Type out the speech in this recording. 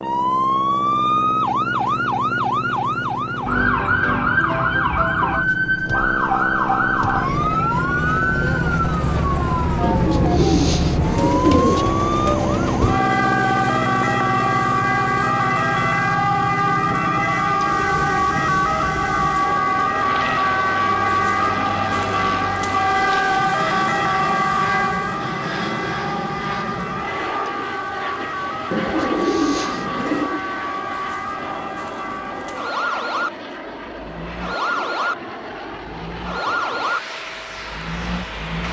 (no speech)